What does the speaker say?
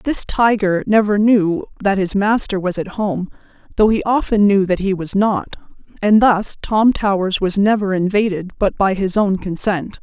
This tiger never knew that his master was at home, though he often knew that he was not, and thus Tom Towers was never invaded but by his own consent.